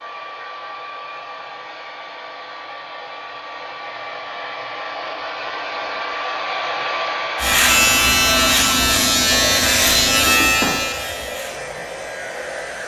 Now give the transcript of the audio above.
(no speech)